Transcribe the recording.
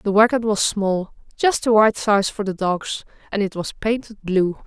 The wagon was small, just the right size for the dogs, and it was painted blue.